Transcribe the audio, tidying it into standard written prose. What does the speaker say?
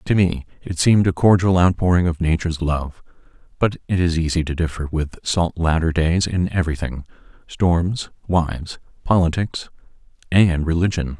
To me, it seemed a cordial outpouring of nature's love. But it is easy to differ with Salt latter days in everything: storms, wives, politics, and religion.